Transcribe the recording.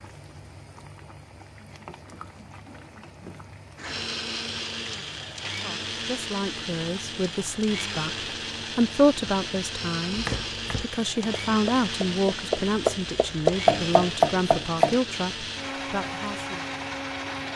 Just like hers, with the sleeves back, and thought about those times, because she had found out in Walker's Pronouncing Dictionary that belonged to Grandpapa Giltrap about the house.